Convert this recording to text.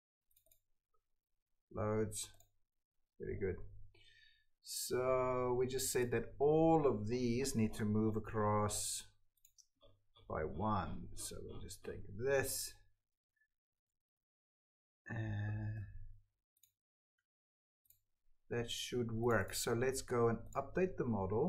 Loads. Very good. So we just said that all of these need to move across by 1. So we'll just take this. That should work. So let's go and update the model.